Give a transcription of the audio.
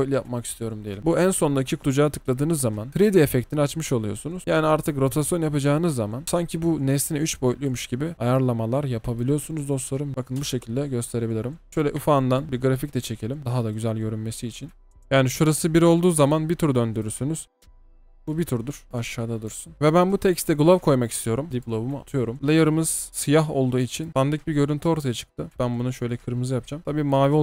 böyle yapmak istiyorum diyelim. Bu en sondaki kutucuğa tıkladığınız zaman 3D efektini açmış oluyorsunuz. Yani artık rotasyon yapacağınız zaman sanki bu nesne 3 boyutluymuş gibi ayarlamalar yapabiliyorsunuz dostlarım. Bakın bu şekilde gösterebilirim. Şöyle ufağından bir grafik de çekelim. Daha da güzel görünmesi için. Yani şurası 1 olduğu zaman bir tur döndürürsünüz. Bu bir turdur. Aşağıda dursun. Ve ben bu tekste glove koymak istiyorum. Deep glove'umu atıyorum. Layer'ımız siyah olduğu için dandik bir görüntü ortaya çıktı. Ben bunu şöyle kırmızı yapacağım. Tabii mavi